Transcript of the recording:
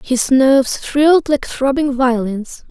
His nerves thrilled like throbbing violins.